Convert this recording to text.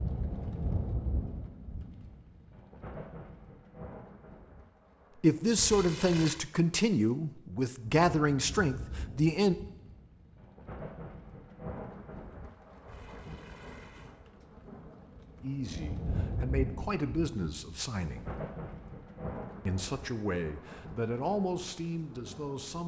If this sort of thing is to continue with gathering strength, the end... Easy, and made quite a business of signing in such a way that it almost seemed as though some